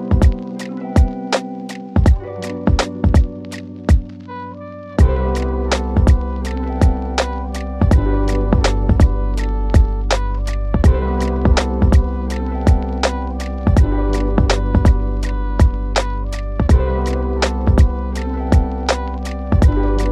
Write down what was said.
(no speech)